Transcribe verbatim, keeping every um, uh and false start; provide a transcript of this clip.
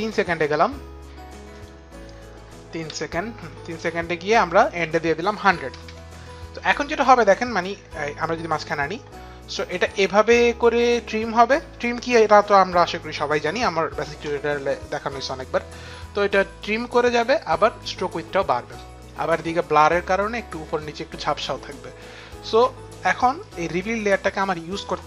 তিন সেকেন্ডে গেলাম, তিন সেকেন্ড তিন সেকেন্ডে গিয়ে আমরা এন্ডে দিয়ে দিলাম হান্ড্রেড। তো এখন যেটা হবে দেখেন, মানে আমরা যদি মাঝখানে আনি, সো এটা এভাবে করে ট্রিম হবে। ট্রিম কি এটা তো আমরা আশা করি সবাই জানি, আমার বেসিক টিউটোরিয়ালে দেখানো হয়েছে অনেকবার। তো এটা ট্রিম করে যাবে, আবার স্ট্রোক উইথটাও বাড়বে, আবার দিকে ব্লারের কারণে একটু উপর নিচে একটু ঝাপসাও থাকবে। সো এখন এই রিভিল লেয়ারটাকে আমার ইউজ করতে